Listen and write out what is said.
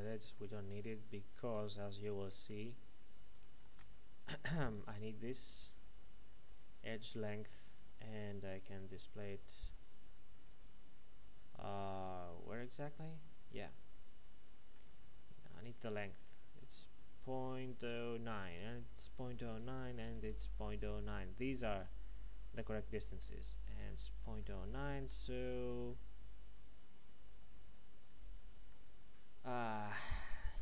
we don't need it because, as you will see, I need this edge length, and I can display it where exactly? Yeah, I need the length. It's 0.09 and it's 0.09 and it's 0.09. These are the correct distances, and it's 0.09, so